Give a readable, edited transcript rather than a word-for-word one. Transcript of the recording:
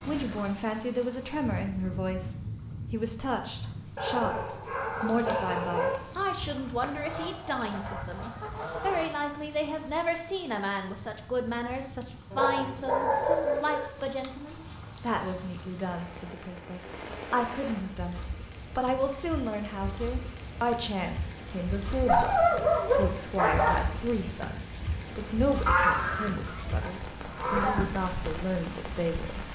Winterbourne fancied there was a tremor in her voice. He was touched, shocked, mortified by it. "I shouldn't wonder if he dines with them. Very likely they have never seen a man with such good manners, such fine clothes, so like a gentleman." "That was neatly done," said the princess. "I couldn't have done it, but I will soon learn how to." "By chance came the third boy, for the squire had 3 sons, but nobody counted him with his brothers, for he was not so learned as they were.